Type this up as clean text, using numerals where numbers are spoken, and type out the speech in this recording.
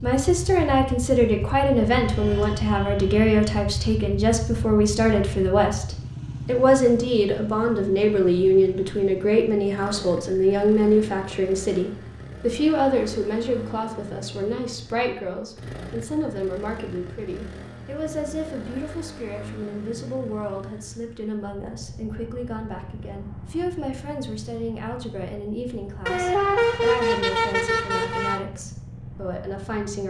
My sister and I considered it quite an event when we went to have our daguerreotypes taken just before we started for the West. It was indeed a bond of neighborly union between a great many households in the young manufacturing city. The few others who measured cloth with us were nice, bright girls, and some of them remarkably pretty. It was as if a beautiful spirit from an invisible world had slipped in among us and quickly gone back again. Few of my friends were studying algebra in an evening class, but I had no fancy for mathematics. Oh, and a fine singer